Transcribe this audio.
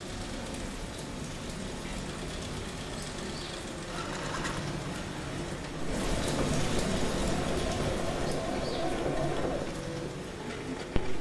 (no speech)